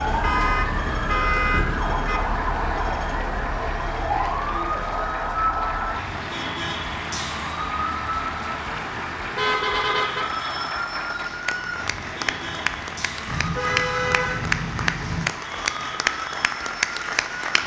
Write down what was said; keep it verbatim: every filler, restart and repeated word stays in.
(no speech)